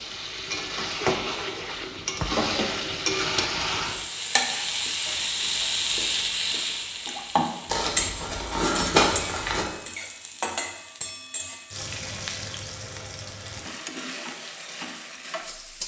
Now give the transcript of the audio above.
(no speech)